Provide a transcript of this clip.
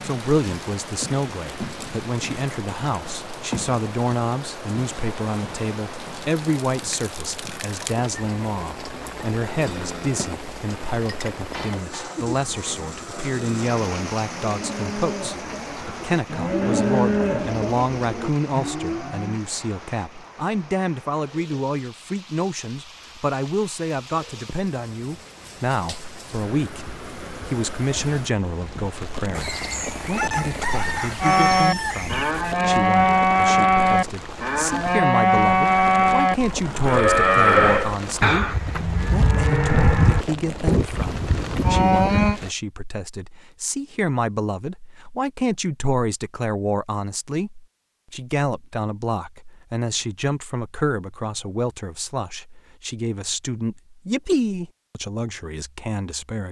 So brilliant was the snow glade that when she entered the house, she saw the doorknobs, the newspaper on the table, every white surface as dazzling mauve, and her head was dizzy in the pyrotechnic dimness. The lesser sort appeared in yellow and black dogskin coats. Kennicott was lordly in a long raccoon ulster and a new seal cap. I'm damned if I'll agree to all your freak notions, but I will say I've got to depend on you. Now, for a week, he was Commissioner General of Gopher Prairie. What editorial did you get him from? She wondered as she protested. See here, my beloved, why can't you Tories declare war honestly? What editorial did he get them from? She wondered as she protested. See here, my beloved, why can't you Tories declare war honestly? She galloped down a block, and as she jumped from a curb across a welter of slush, she gave a student yippee. Such a luxury as canned asparagus.